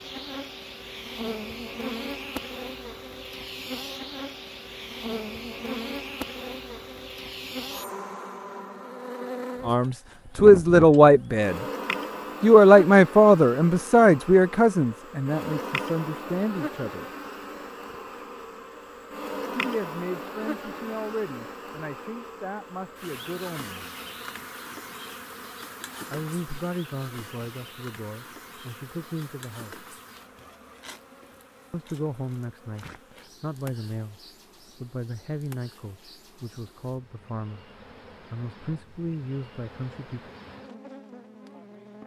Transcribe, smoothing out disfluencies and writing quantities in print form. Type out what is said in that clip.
Arms to his little white bed. You are like my father, and besides, we are cousins, and that makes us understand each other. He has made friends with me already, and I think that must be a good omen. I removed the body cloth before I got to the door, and she took me into the house. I was to go home next night, not by the mail, but by the heavy night coach, which was called the Farmer, and was principally used by country people.